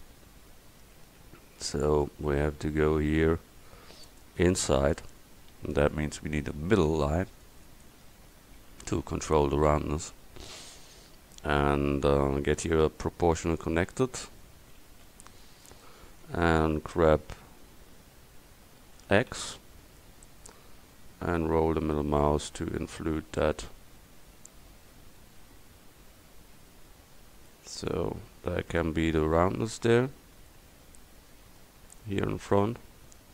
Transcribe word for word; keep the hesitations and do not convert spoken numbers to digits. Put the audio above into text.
So we have to go here inside, and that means we need a middle line to control the roundness, and uh, get here a proportional connected and grab X and roll the middle mouse to influte that. So that can be the roundness there, here in front.